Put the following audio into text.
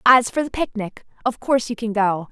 As for the picnic, of course you can go.